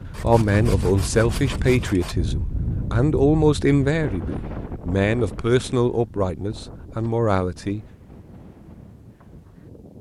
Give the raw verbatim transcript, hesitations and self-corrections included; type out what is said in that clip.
are men of unselfish patriotism, and almost invariably men of personal uprightness and morality